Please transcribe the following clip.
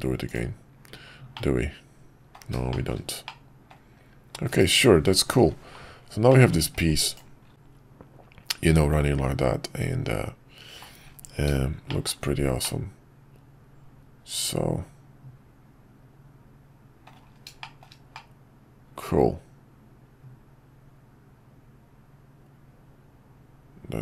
do it again, do we? No, we don't. Okay, sure, that's cool. So now we have this piece, you know, running like that, and looks pretty awesome. So cool.